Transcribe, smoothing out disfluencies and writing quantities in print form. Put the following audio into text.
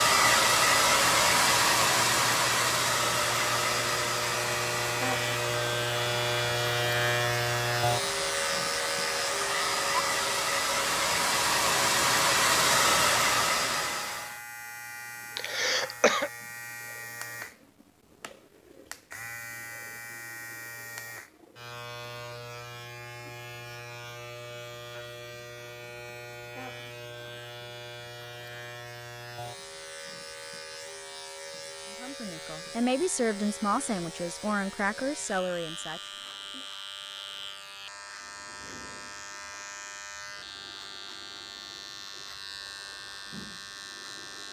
Pumpernickel, and may be served in small sandwiches or on crackers, celery, and such.